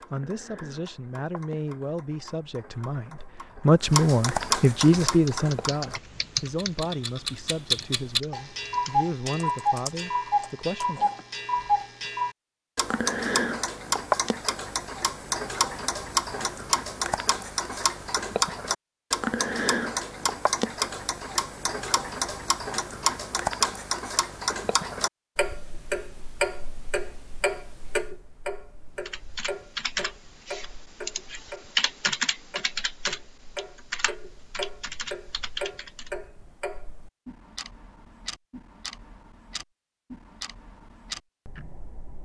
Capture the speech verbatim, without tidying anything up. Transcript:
On this supposition, matter may well be subject to mind. Much more, if Jesus be the Son of God, his own body must be subject to his will. If he was one with the Father, the question...